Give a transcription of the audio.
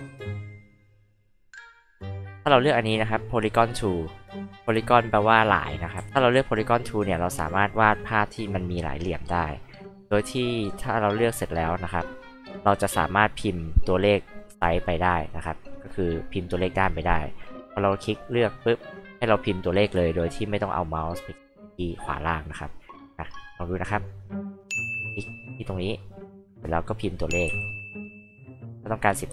ถ้าเราเลือกอันนี้นะครับ Polygon Tool Polygon แปลว่าหลายนะครับถ้าเราเลือก Polygon Tool เนี่ยเราสามารถวาดภาพที่มันมีหลายเหลี่ยมได้โดยที่ถ้าเราเลือกเสร็จแล้วนะครับเราจะสามารถพิมพ์ตัวเลขไซส์ไปได้นะครับก็คือพิมพ์ตัวเลขด้านไปได้พอเราคลิกเลือกปุ๊บให้เราพิมพ์ตัวเลขเลยโดยที่ไม่ต้องเอาเมาส์ไปที่ขวาล่างนะครับลองดูนะครับคลิกที่ตรงนี้แล้วก็พิมพ์ตัวเลขถ้าต้องการ